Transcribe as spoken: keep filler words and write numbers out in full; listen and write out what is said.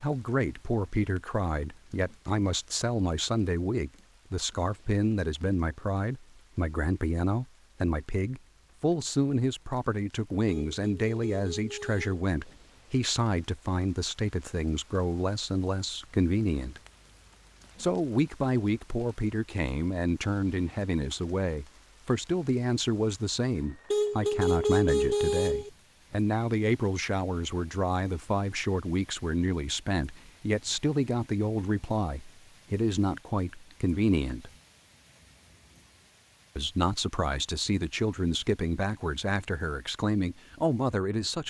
"How great!" poor Peter cried. "Yet I must sell my Sunday wig, the scarf pin that has been my pride, my grand piano, and my pig." Full soon his property took wings, and daily as each treasure went, he sighed to find the state of things grow less and less convenient. So week by week poor Peter came, and turned in heaviness away, for still the answer was the same: "I cannot manage it today." And now the April showers were dry, the five short weeks were nearly spent, yet still he got the old reply: "It is not quite convenient." Was not surprised to see the children skipping backwards after her, exclaiming, "Oh, mother, it is such